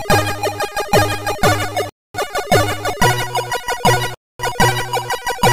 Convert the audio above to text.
(no speech)